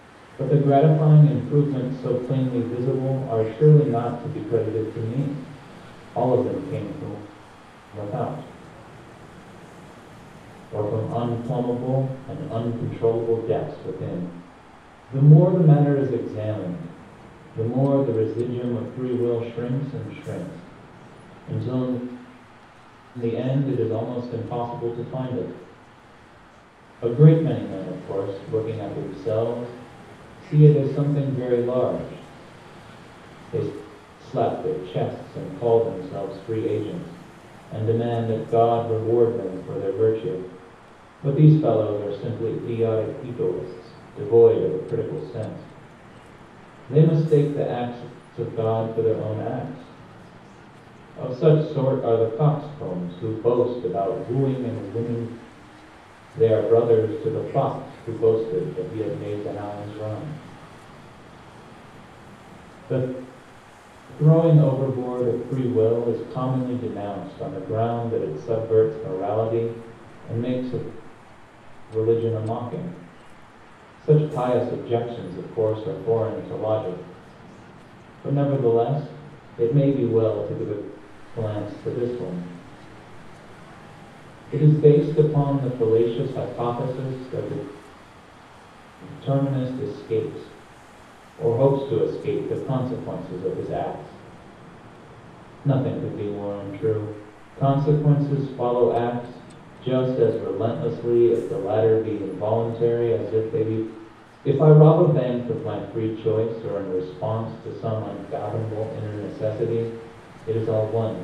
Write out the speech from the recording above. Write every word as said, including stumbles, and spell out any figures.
But the gratifying improvements so plainly visible are surely not to be credited to me. All of them came from without, or from unplumbable and uncontrollable depths within. The more the matter is examined, the more the residuum of free will shrinks and shrinks, until in the end it is almost impossible to find it. A great many men, of course, looking at themselves, see it as something very large. They slap their chests and call themselves free agents, and demand that God reward them for their virtue. But these fellows are simply idiotic egoists, devoid of a critical sense. They mistake the acts of God for their own acts. Of such sort are the coxcombs who boast about wooing and winning. They are brothers to the fox who boasted that he had made the hounds run. The throwing overboard of free will is commonly denounced on the ground that it subverts morality and makes of religion a mocking. Such pious objections, of course, are foreign to logic. But nevertheless, it may be well to give a glance to this one. It is based upon the fallacious hypothesis that the determinist escapes, or hopes to escape, the consequences of his acts. Nothing could be more untrue. Consequences follow acts just as relentlessly if the latter be involuntary as if they be. If I rob a bank of my free choice or in response to some unfathomable inner necessity, it is all one.